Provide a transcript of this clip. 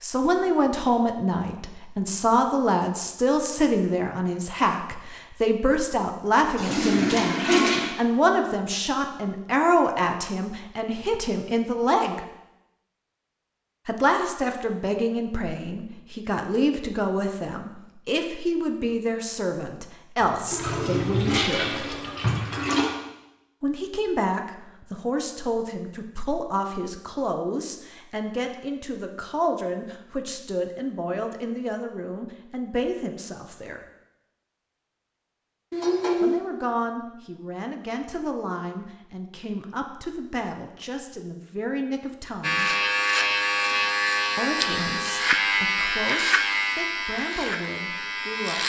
So when they went home at night, and saw the lad still sitting there on his hack, they burst out laughing at him again, and one of them shot an arrow at him and hit him in the leg. At last, after begging and praying, he got leave to go with them, if he would be their servant, else they wouldn't hear of it. When he came back, the Horse told him to pull off his clothes, and get into the cauldron which stood and boiled in the other room, and bathe himself there. When they were gone, he ran again to the lime, and came up to the battle just in the very nick of time. All at once a close, thick bramble-wood grew up